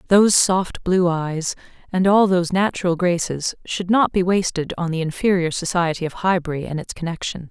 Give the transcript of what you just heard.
Those soft blue eyes and all those natural graces should not be wasted on the inferior society of Highbury and its connection.